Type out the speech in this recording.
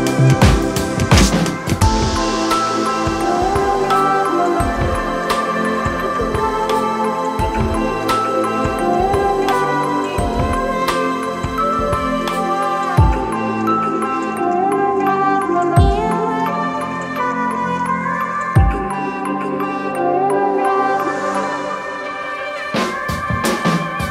(no speech)